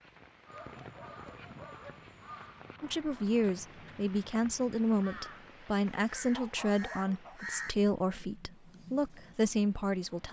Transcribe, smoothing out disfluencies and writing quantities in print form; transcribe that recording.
A trip of years may be cancelled in a moment by an accidental tread on its tail or feet. Look, the same parties will